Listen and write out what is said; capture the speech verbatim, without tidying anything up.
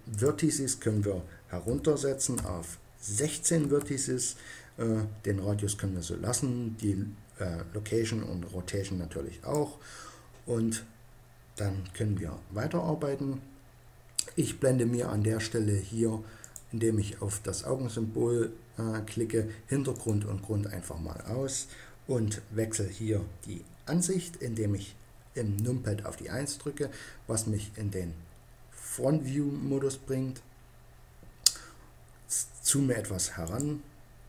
Vertices können wir heruntersetzen auf sechzehn Vertices. Äh, den Radius können wir so lassen, die äh, Location und Rotation natürlich auch. Und dann können wir weiterarbeiten. Ich blende mir an der Stelle hier, indem ich auf das Augensymbol äh, klicke, Hintergrund und Grund einfach mal aus und wechsle hier die Ansicht, indem ich im Numpad auf die eins drücke, was mich in den Front View Modus bringt. Zoome etwas heran